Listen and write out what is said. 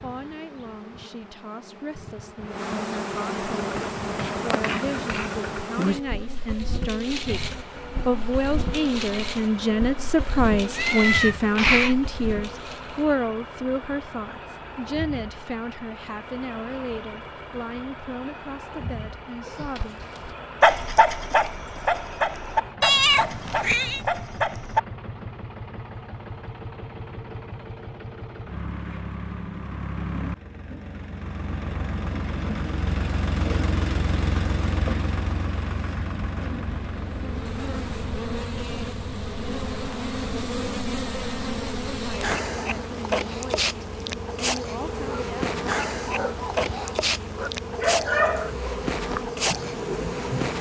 All night long she tossed restlessly on her box, while visions of pounding ice and stirring cake, of Will's anger and Janet's surprise when she found her in tears, whirled through her thoughts. Janet found her half an hour later, lying prone across the bed and sobbing.